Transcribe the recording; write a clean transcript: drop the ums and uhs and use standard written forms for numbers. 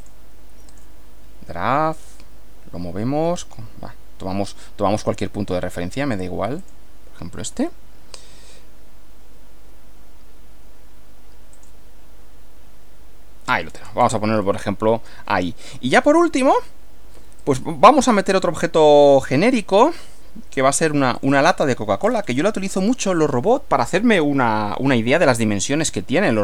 Drag. Lo movemos. Tomamos cualquier punto de referencia, me da igual. Por ejemplo, este. Ahí lo tenemos. Vamos a ponerlo, por ejemplo, ahí. Y ya por último, pues vamos a meter otro objeto genérico, que va a ser una lata de Coca-Cola, que yo la utilizo mucho en los robots para hacerme una idea de las dimensiones que tienen